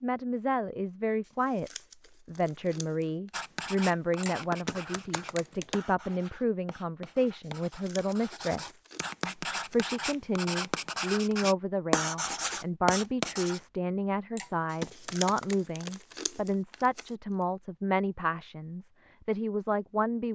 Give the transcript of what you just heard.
"Mademoiselle is very quiet," ventured Marie, remembering that one of her duties was to keep up an improving conversation with her little mistress; for she continued, leaning over the rail, and Barnaby True standing at her side, not moving, but in such a tumult of many passions that he was like one bewitched.